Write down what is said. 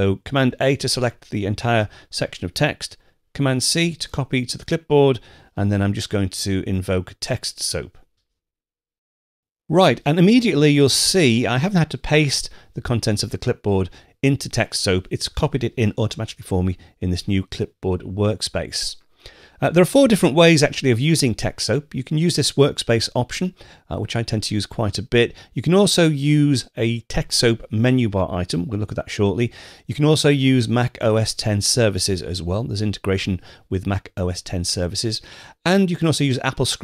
So Command A to select the entire section of text, Command C to copy to the clipboard, and then I'm just going to invoke text soap. Right, and immediately you'll see I haven't had to paste the contents of the clipboard into text soap. It's copied it in automatically for me in this new clipboard workspace. There are 4 different ways actually of using text soap. You can use this workspace option, which I tend to use quite a bit. You can also use a text soap menu bar item. We'll look at that shortly. You can also use Mac OS X services as well. There's integration with Mac OS X services. And you can also use Apple Script